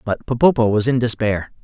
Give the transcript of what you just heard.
But Popopo was in despair.